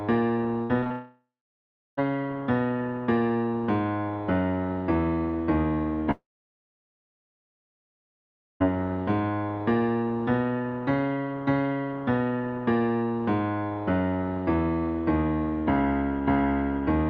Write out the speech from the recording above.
(no speech)